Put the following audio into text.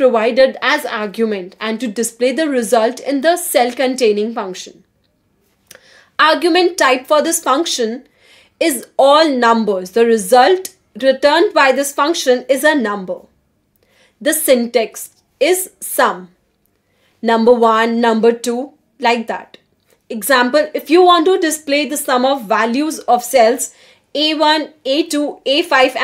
provided as argument and to display the result in the cell containing function. Argument type for this function is all numbers. The result returned by this function is a number. The syntax is sum. Number 1, number 2, like that. Example, if you want to display the sum of values of cells A1, A2, A5